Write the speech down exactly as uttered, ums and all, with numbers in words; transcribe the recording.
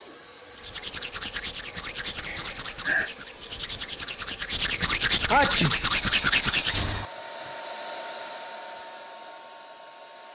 Hot.